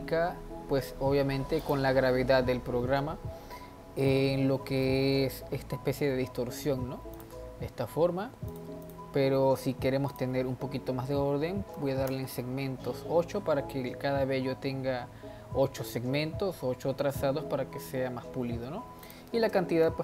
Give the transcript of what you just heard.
Pues obviamente con la gravedad del programa en lo que es esta especie de distorsión, ¿no? De esta forma, pero si queremos tener un poquito más de orden, voy a darle en segmentos 8 para que cada vello tenga 8 segmentos, 8 trazados para que sea más pulido, ¿no? Y la cantidad pues